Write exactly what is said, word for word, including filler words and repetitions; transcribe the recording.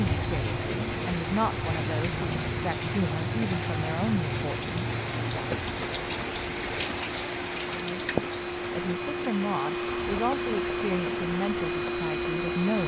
seriously, and was not one of those who can extract humour even from their own misfortunes, that his sister Maud was also experiencing mental disquietude of no